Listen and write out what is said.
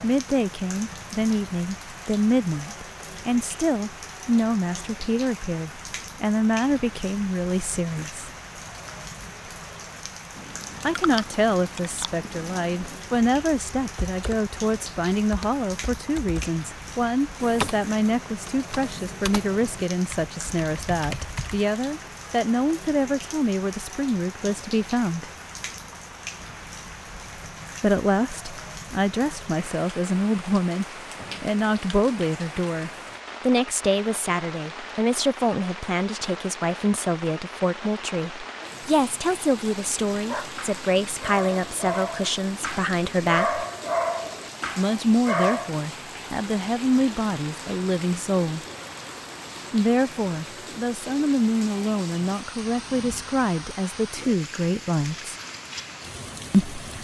Midday came, then evening, then midnight, and still no Master Peter appeared, and the matter became really serious. I cannot tell if this spectre lied. Whenever a step did I go towards finding the hollow for 2 reasons. One was that my neck was too precious for me to risk it in such a snare as that. The other, that no one could ever tell me where the spring root was to be found. But at last, I dressed myself as an old woman and knocked boldly at her door. The next day was Saturday, and Mr. Fulton had planned to take his wife and Sylvia to Fort Moultrie. "Yes, tell Sylvia the story," said Grace, piling up several cushions behind her back. Much more, therefore, had the heavenly bodies a living soul. Therefore, the sun and the moon alone are not correctly described as the 2 great lights.